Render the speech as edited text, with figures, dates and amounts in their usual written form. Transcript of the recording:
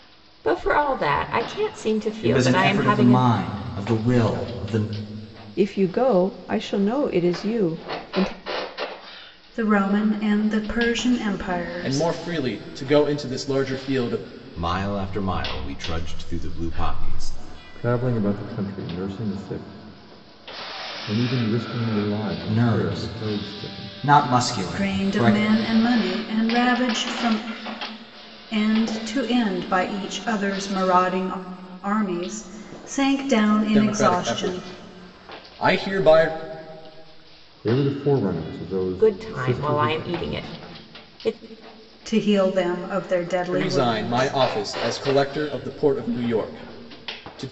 But for all that, I can't seem to feel that I am having a mind, of the will, of the... If you go, I shall know it is you. The Roman and the Persian empires. And more freely to go into this larger field of... Mile after mile we trudged through the blue poppies. Traveling about the country, nursing the sick. And even risking their lives. Nerves. Not muscular. Drained of men and money and ravaged from end to end by each other's marauding armies, sank down in exhaustion. Effort. I hereby... They were the forerunners of those... Good time while I am eating it. To heal them of their deadly wounds. Resign my office as collector of the Port of New York.